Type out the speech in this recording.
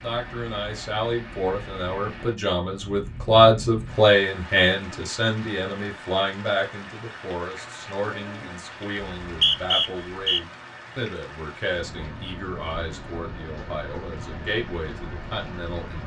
Doctor and I sallied forth in our pajamas with clods of clay in hand to send the enemy flying back into the forest, snorting and squealing with baffled rage. They were casting eager eyes toward the Ohio as a gateway to the continental